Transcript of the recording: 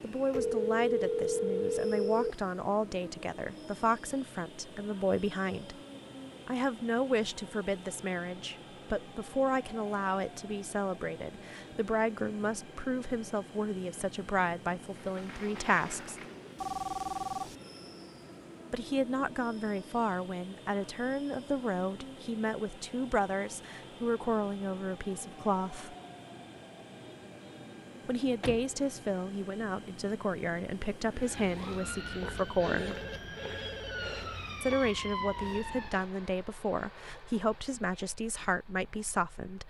The boy was delighted at this news, and they walked on all day together, the fox in front and the boy behind. I have no wish to forbid this marriage, but before I can allow it to be celebrated, the bridegroom must prove himself worthy of such a bride by fulfilling 3 tasks. But he had not gone very far when, at a turn of the road, he met with 2 brothers who were quarreling over a piece of cloth. When he had gazed his fill, he went out into the courtyard and picked up his hen who was seeking for corn. In consideration of what the youth had done the day before, he hoped His Majesty's heart might be softened